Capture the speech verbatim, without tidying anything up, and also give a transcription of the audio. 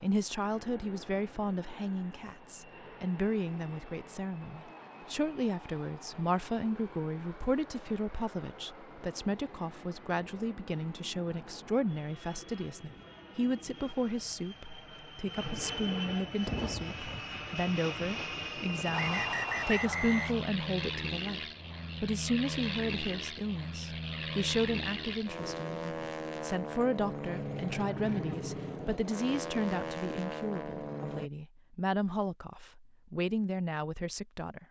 In his childhood he was very fond of hanging cats, and burying them with great ceremony. Shortly afterwards Marfa and Grigori reported to Fyodor Pavlovitch that Smerdyakoff was gradually beginning to show an extraordinary fastidiousness. He would sit before his soup, take up his spoon and look into the soup, bend over it, examine it, take a spoonful and hold it to the light. But as soon as he heard of his illness, he showed an active interest in it, sent for a doctor and tried remedies, but the disease turned out to be incurable. A lady, Madame Holikov, waiting there now with her sick daughter,